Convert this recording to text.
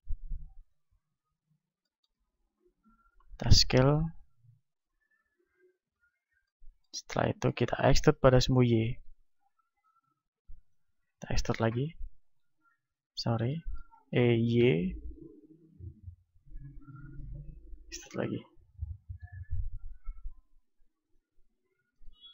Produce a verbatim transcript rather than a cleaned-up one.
Kita scale. Setelah itu kita extrude pada sumbu Y. Kita extrude lagi. Sorry. E, Y. Extrude lagi.